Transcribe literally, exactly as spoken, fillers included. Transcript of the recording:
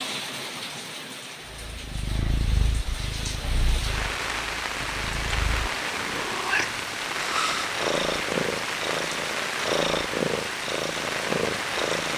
(no speech)